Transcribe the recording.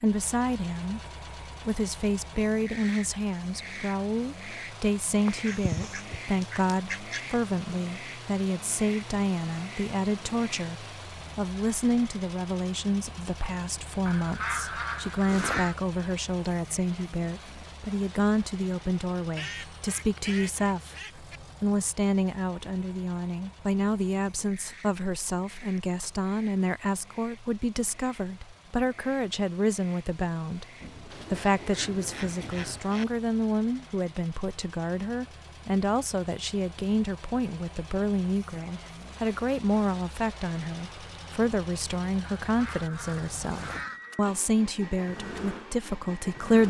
and beside him, with his face buried in his hands, Raoul de Saint-Hubert thanked God fervently that he had saved Diana the added torture of listening to the revelations of the past 4 months. She glanced back over her shoulder at Saint-Hubert, but he had gone to the open doorway to speak to Youssef, and was standing out under the awning. By now the absence of herself and Gaston and their escort would be discovered, but her courage had risen with a bound. The fact that she was physically stronger than the woman who had been put to guard her, and also that she had gained her point with the burly Negro, had a great moral effect on her, further restoring her confidence in herself. While Saint-Hubert with difficulty cleared